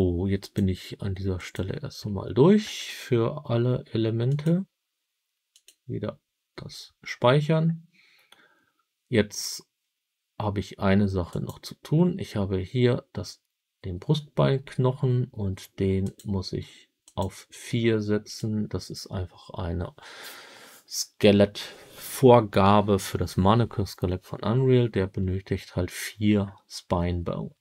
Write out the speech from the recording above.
So, jetzt bin ich an dieser Stelle erst einmal durch für alle Elemente. Wieder das Speichern. Jetzt habe ich eine Sache noch zu tun. Ich habe hier den Brustbeinknochen und den muss ich auf 4 setzen. Das ist einfach eine Skelettvorgabe für das Mannequin-Skelett von Unreal. Der benötigt halt 4 Spine Bone.